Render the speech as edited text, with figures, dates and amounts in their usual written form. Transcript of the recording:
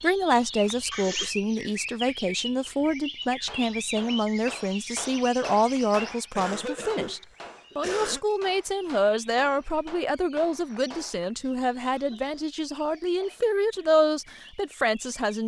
During the last days of school preceding the Easter vacation, the four did much canvassing among their friends to see whether all the articles promised were finished. Among your schoolmates and hers, there are probably other girls of good descent who have had advantages hardly inferior to those that Frances has enjoyed.